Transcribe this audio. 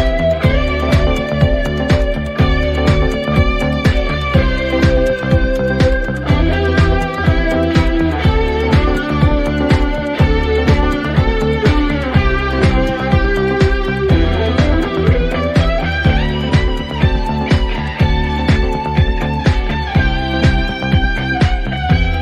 (no speech)